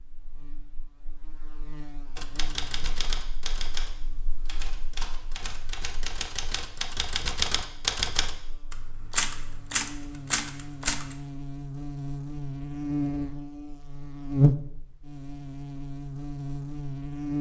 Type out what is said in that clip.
(no speech)